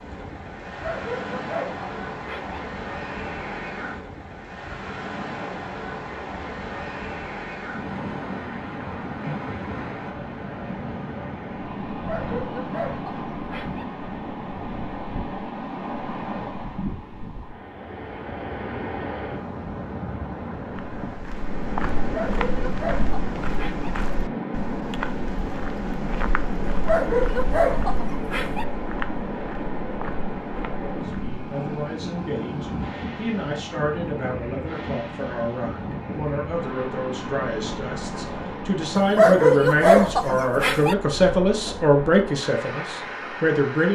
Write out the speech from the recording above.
Otherwise engaged, he and I started about 11 o'clock for our ride, one or other of those driest dusts, to decide whether remains are dolichocephalus or brachycephalus, whether British